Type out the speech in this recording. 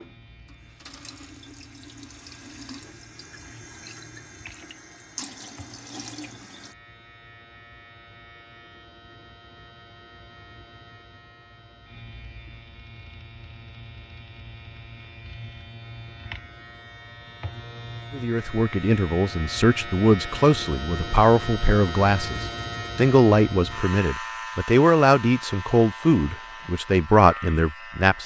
The earth work at intervals and searched the woods closely with a powerful pair of glasses. Single light was permitted, but they were allowed to eat some cold food, which they brought in their knapsacks.